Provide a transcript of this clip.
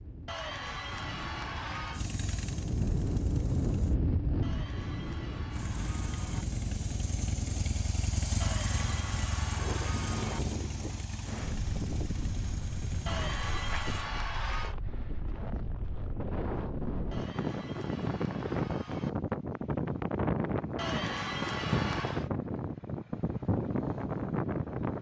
(no speech)